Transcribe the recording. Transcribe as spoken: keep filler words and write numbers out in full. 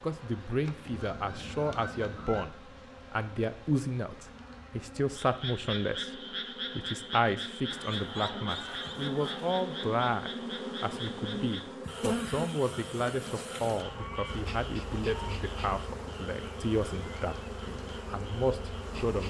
Because the brain fever, as sure as you're born and they're oozing out, he still sat motionless, with his eyes fixed on the black mask. He was all glad as he could be, but John was the gladdest of all because he had a bullet in the calf of his leg, tears in the dark, and most showed on